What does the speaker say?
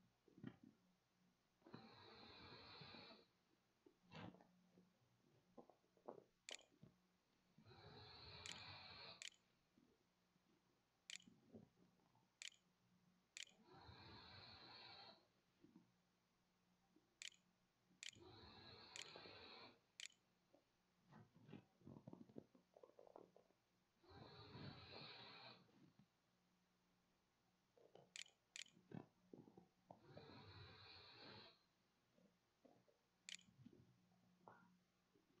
(no speech)